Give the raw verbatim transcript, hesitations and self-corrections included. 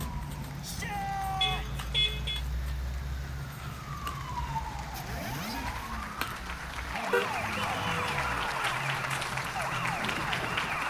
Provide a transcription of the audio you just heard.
(no speech)